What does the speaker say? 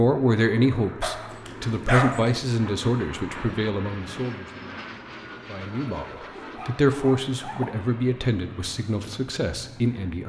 Or were there any hopes to the present vices and disorders which prevail among the soldiers by a new model, that their forces would ever be attended with signal success in any